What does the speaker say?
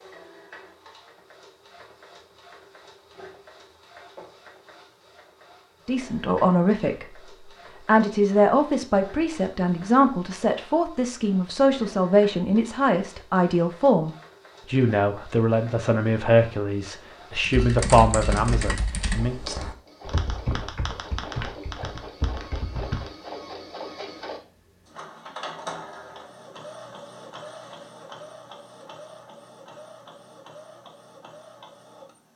Decent or honorific. And it is their office by precept and example to set forth this scheme of social salvation in its highest ideal form. Juno, the relentless enemy of Hercules, assuming the form of an Amazon,